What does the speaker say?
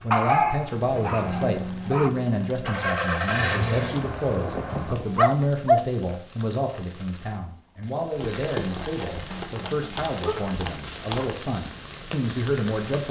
When the last passer-by was out of sight, Billy ran and dressed himself in his master's best suit of clothes, took the brown mare from the stable, and was off to the king's town. And while they were there in the stable, their first child was born to them, a little son. He heard a more dreadful